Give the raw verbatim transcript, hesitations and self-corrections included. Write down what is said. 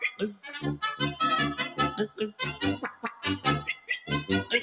(no speech)